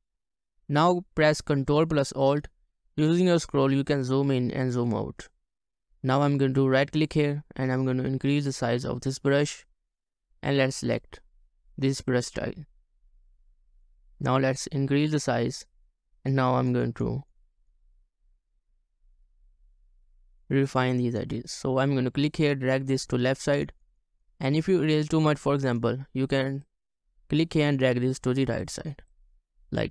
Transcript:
Now press Ctrl plus Alt. Using your scroll, you can zoom in and zoom out. Now I'm going to right click here and I'm going to increase the size of this brush, and let's select this brush style. Now let's increase the size, and now I'm going to refine these edges. So I'm going to click here, drag this to left side, and if you erase too much, for example, you can click here and drag this to the right side. Like